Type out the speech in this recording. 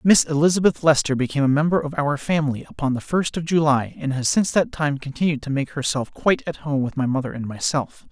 Miss Elizabeth Lester became a member of our family upon the 1st of July and has since that time continued to make herself quite at home with my mother and myself.